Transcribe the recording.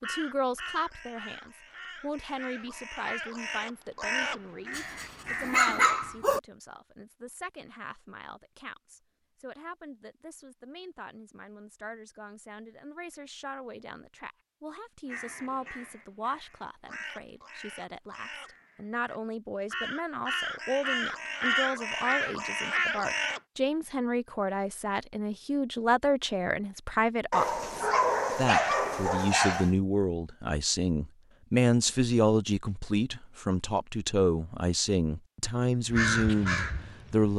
The two girls clapped their hands. Won't Henry be surprised when he finds that Benny can read? It's a mile, he thought to himself, and it's the second half mile that counts. So it happened that this was the main thought in his mind when the starter's gong sounded and the racers shot away down the track. "We'll have to use a small piece of the washcloth, I'm afraid," she said at last. And not only boys, but men also, old and young, and girls of all ages into the bargain. James Henry Cordyce sat in a huge leather chair in his private office. "That, for the use of the New World, I sing. Man's physiology complete, from top to toe, I sing. Times resumed, their